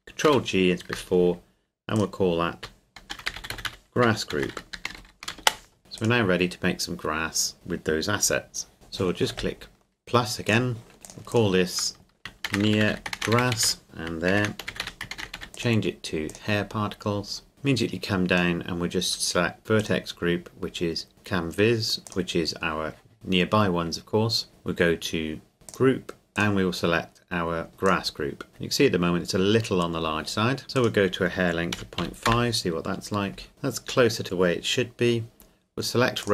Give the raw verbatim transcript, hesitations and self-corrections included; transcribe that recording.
Control G into before, and we'll call that grass group. So we're now ready to make some grass with those assets. So we'll just click plus again, we'll call this near grass, and there, change it to hair particles. Immediately come down and we'll just select vertex group, which is CamVis, which is our nearby ones of course. We'll go to group and we will select our grass group. You can see at the moment it's a little on the large side, so we'll go to a hair length of zero point five, see what that's like. That's closer to where it should be. We'll select